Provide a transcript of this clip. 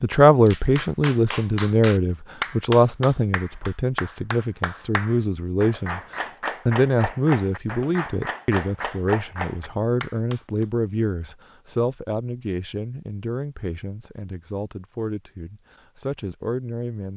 The traveler patiently listened to the narrative, which lost nothing of its portentous significance through Musa's relation, and then asked Musa if he believed it. Of exploration, it was hard, earnest labor of years, self-abnegation, enduring patience, and exalted fortitude, such as ordinary men